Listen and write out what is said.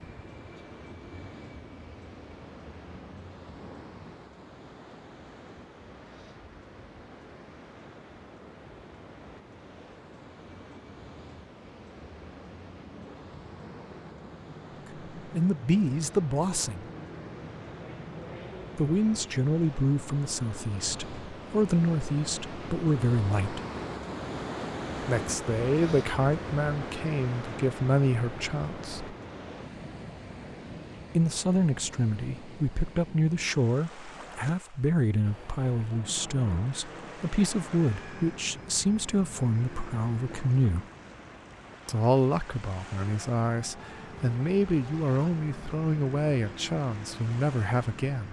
And the bees the bossing. The winds generally blew from the southeast or the northeast, but were very light. Next day, the kite man came to give Nanny her chance. In the southern extremity, we picked up near the shore, half buried in a pile of loose stones, a piece of wood which seems to have formed the prow of a canoe. It's all luck about Nanny's eyes, and maybe you are only throwing away a chance you'll never have again.